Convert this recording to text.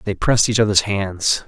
They pressed each other's hands.